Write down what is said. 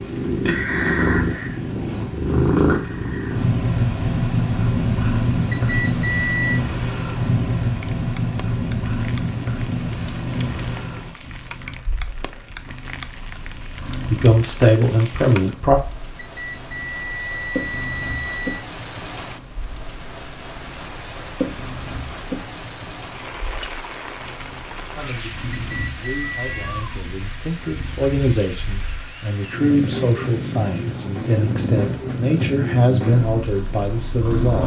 Become stable and permanent prop. Outlines of instinctive organization and the true social science, to an extent nature has been altered by the civil law.